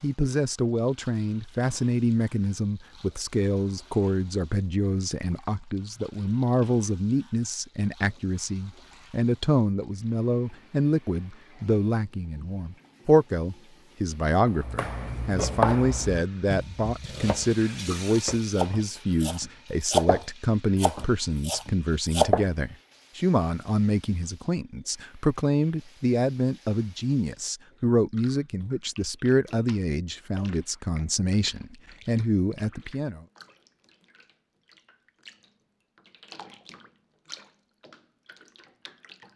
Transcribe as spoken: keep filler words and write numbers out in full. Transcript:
He possessed a well-trained, fascinating mechanism with scales, chords, arpeggios, and octaves that were marvels of neatness and accuracy, and a tone that was mellow and liquid, though lacking in warmth. Forkel, his biographer, has finally said that Bach considered the voices of his fugues a select company of persons conversing together. Schumann, on making his acquaintance, proclaimed the advent of a genius who wrote music in which the spirit of the age found its consummation, and who, at the piano,